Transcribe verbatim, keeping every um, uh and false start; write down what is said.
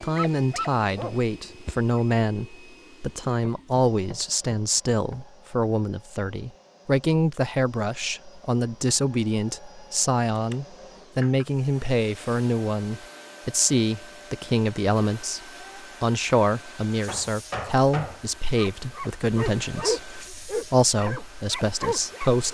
Time and tide wait for no man, but time always stands still for a woman of thirty. Raking the hairbrush on the disobedient scion, then making him pay for a new one. At sea, the king of the elements. On shore, a mere serf. Hell is paved with good intentions. Also, asbestos. Post